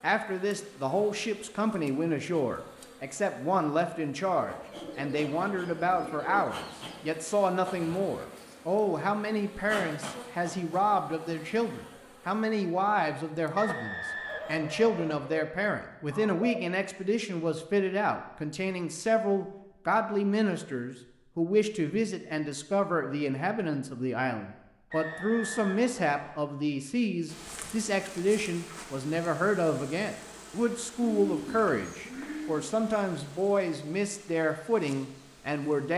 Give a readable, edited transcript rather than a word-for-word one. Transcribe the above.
After this, the whole ship's company went ashore, except one left in charge, and they wandered about for hours, yet saw nothing more. Oh, how many parents has he robbed of their children? How many wives of their husbands, and children of their parents? Within a week, an expedition was fitted out, containing several godly ministers who wished to visit and discover the inhabitants of the island. But through some mishap of the seas, this expedition was never heard of again. Good school of courage, for sometimes boys missed their footing and were